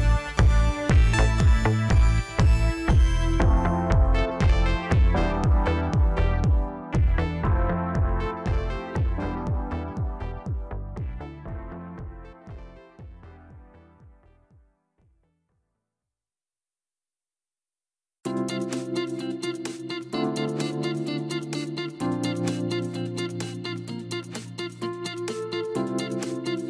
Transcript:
(no speech)